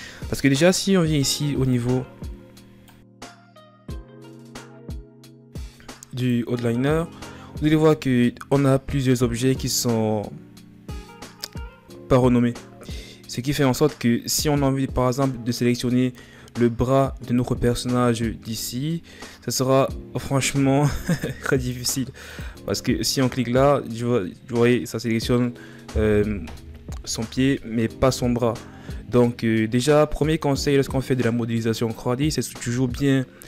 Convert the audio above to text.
Parce que déjà, si on vient ici au niveau du outliner, vous allez voir qu'on a plusieurs objets qui sont pas renommés. Ce qui fait en sorte que si on a envie par exemple de sélectionner le bras de notre personnage d'ici, ça sera franchement très difficile. Parce que si on clique là, vous voyez, ça sélectionne son pied mais pas son bras. Donc déjà, premier conseil lorsqu'on fait de la modélisation 3D, c'est toujours bien